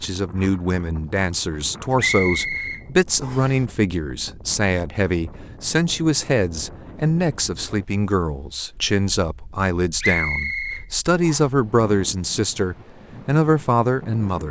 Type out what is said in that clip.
of nude women, dancers, torsos, bits of running figures, sad, heavy, sensuous heads and necks of sleeping girls, chins up, eyelids down, studies of her brothers and sister, and of her father and mother.